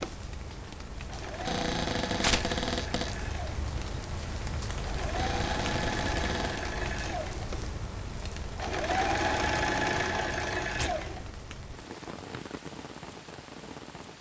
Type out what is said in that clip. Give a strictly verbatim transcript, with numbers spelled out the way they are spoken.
(no speech)